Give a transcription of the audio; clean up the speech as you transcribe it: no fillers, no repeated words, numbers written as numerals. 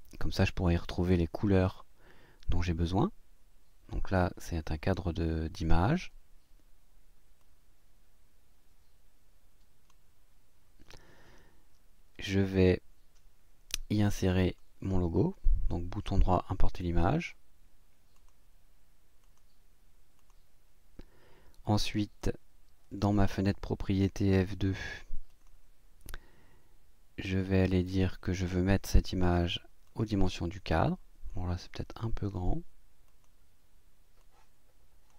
Comme ça, je pourrais y retrouver les couleurs dont j'ai besoin. Donc là, c'est un cadre d'image. Je vais y insérer mon logo. Donc bouton droit, importer l'image. Ensuite, dans ma fenêtre propriété F2, je vais aller dire que je veux mettre cette image aux dimensions du cadre. Bon là c'est peut-être un peu grand.